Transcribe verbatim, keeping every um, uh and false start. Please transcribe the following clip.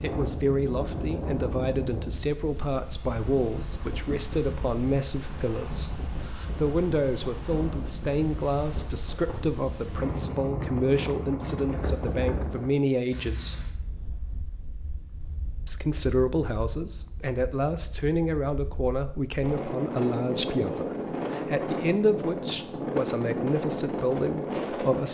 It was very lofty and divided into several parts by walls, which rested upon massive pillars. The windows were filled with stained glass descriptive of the principal commercial incidents of the bank for many ages. Considerable houses, and at last, turning around a corner, we came upon a large piazza, at the end of which was a magnificent building of a